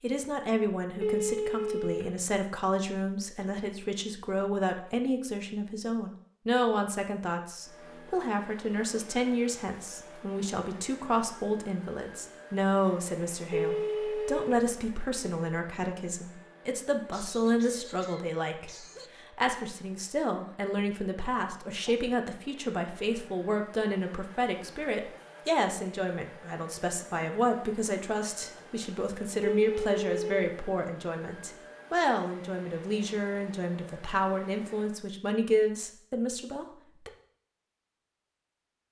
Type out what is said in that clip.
It is not everyone who can sit comfortably in a set of college rooms and let his riches grow without any exertion of his own. No, on second thoughts, we'll have her to nurse us 10 years hence, when we shall be 2 cross old invalids. No, said Mr. Hale, don't let us be personal in our catechism. It's the bustle and the struggle they like. As for sitting still and learning from the past or shaping out the future by faithful work done in a prophetic spirit, yes, enjoyment. I don't specify of what, because I trust we should both consider mere pleasure as very poor enjoyment. Well, enjoyment of leisure, enjoyment of the power and influence which money gives, said Mr. Bell.